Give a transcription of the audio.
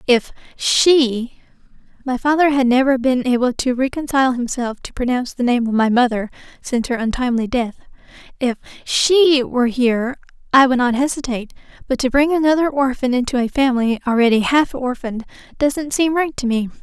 If she, my father had never been able to reconcile himself to pronounce the name of my mother since her untimely death. If she were here, I would not hesitate, but to bring another orphan into a family already half orphaned doesn't seem right to me.